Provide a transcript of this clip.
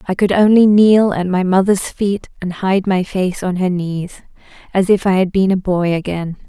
I could only kneel at my mother's feet and hide my face on her knees, as if I had been a boy again.